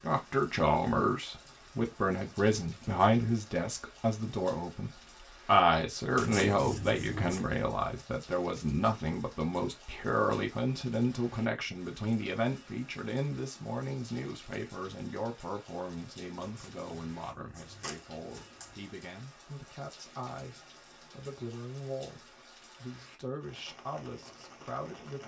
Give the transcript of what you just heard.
"Dr. Chalmers." Whitburn had risen behind his desk as the door opened. "I certainly hope that you can realize that there was nothing but the most purely coincidental connection between the event featured in this morning's newspapers and your performance a month ago in Modern History 4, he began. The cat's eyes of the glittering wall. These dervish obelisks crowded with